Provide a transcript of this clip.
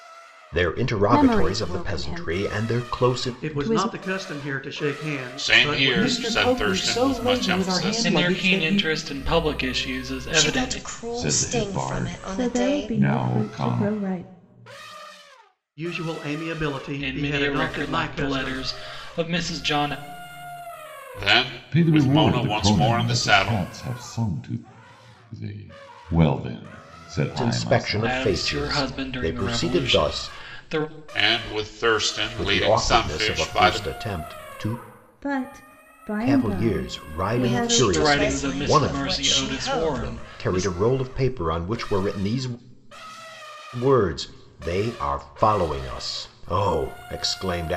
Their interrogatories of the peasantry and their close... It was not the custom here to shake hands. Same here, said Thurston with much emphasis. And their keen interest in public issues is evident. She got a cruel sting from it on the day. Now, Connell. Usual amiability, and many a record like the letters of Mrs. John. Then, with Mona once more in the saddle. Have sung to the... Well then, said I. Inspection of faces. They proceeded thus. And with Thurston leading Sunfish by the attempt to... But... Cavaliers riding furiously. One of them carried a roll of paper on which were written these words: "They are following us." "Oh," exclaimed